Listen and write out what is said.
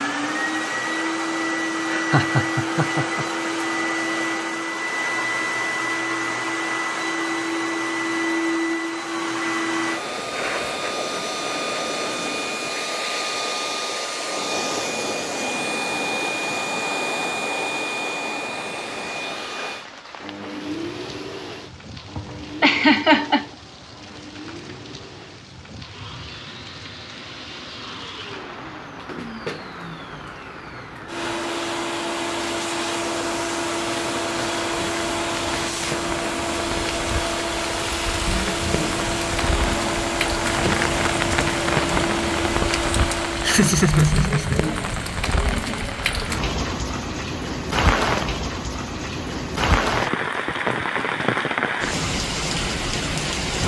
(no speech)